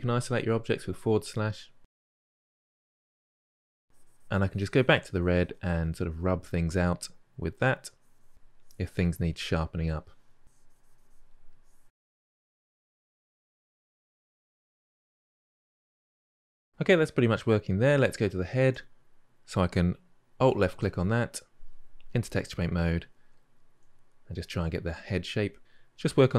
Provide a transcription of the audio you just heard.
You can isolate your objects with /. And I can just go back to the red and sort of rub things out with that if things need sharpening up. Okay, that's pretty much working there. Let's go to the head. So I can Alt left click on that, into texture paint mode, and just try and get the head shape. Just work on